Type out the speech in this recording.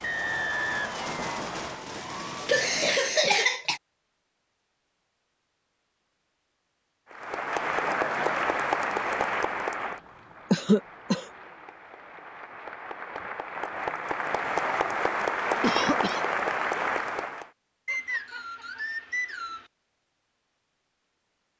(no speech)